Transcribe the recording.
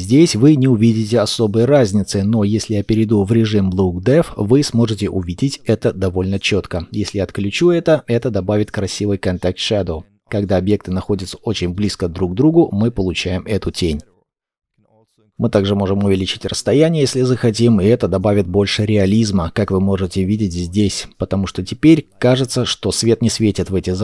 Здесь вы не увидите особой разницы, но если я перейду в режим Look Dev, вы сможете увидеть это довольно четко. Если я отключу это добавит красивый Context Shadow. Когда объекты находятся очень близко друг к другу, мы получаем эту тень. Мы также можем увеличить расстояние, если захотим, и это добавит больше реализма, как вы можете видеть здесь, потому что теперь кажется, что свет не светит в эти